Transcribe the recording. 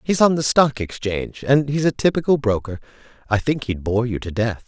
He's on the stock exchange, and he's a typical broker. I think he'd bore you to death.